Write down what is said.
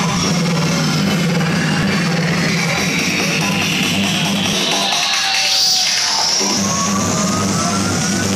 (no speech)